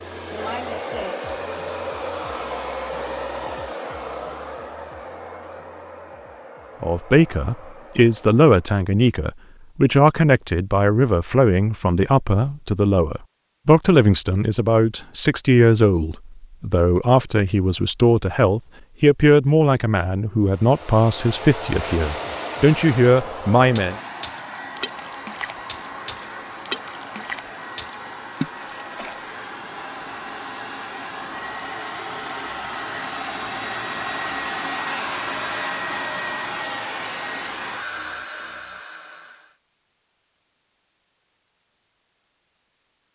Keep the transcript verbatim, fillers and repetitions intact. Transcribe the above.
My mistake. Of Baker is the Lower Tanganyika, which are connected by a river flowing from the upper to the lower. Doctor Livingstone is about sixty years old, though after he was restored to health, he appeared more like a man who had not passed his fiftieth year. Don't you hear, my men?